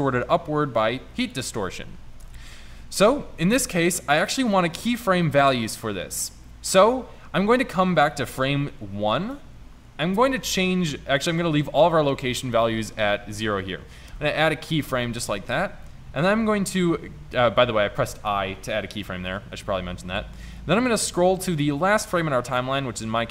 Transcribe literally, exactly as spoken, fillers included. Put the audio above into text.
distorted upward by heat distortion. So in this case, I actually want to keyframe values for this. So I'm going to come back to frame one. I'm going to change, actually I'm going to leave all of our location values at zero here. I'm going to add a keyframe just like that. And then I'm going to, uh, by the way, I pressed I to add a keyframe there. I should probably mention that. Then I'm going to scroll to the last frame in our timeline, which in my case